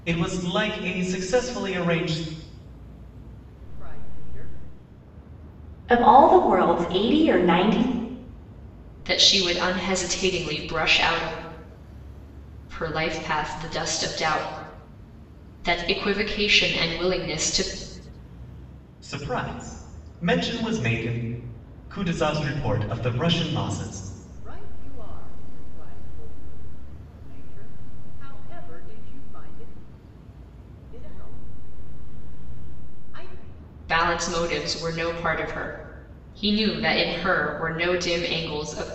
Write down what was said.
It was like a successfully arranged... Of all the world's 80 or 90... that she would unhesitatingly brush out of her life path the dust of doubt, that equivocation and willingness to... Surprise. Mention was made in Kutuzov's report of the Russian losses. Right you are, Major. However, did you find it out? Balanced motives were no part of her. He knew that in her were no dim angles of